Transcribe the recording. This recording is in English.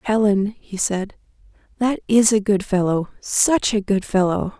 "Helen," he said, "that is a good fellow, such a good fellow."